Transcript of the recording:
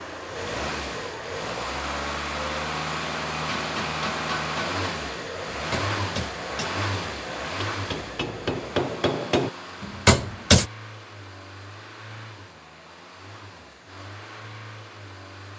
(no speech)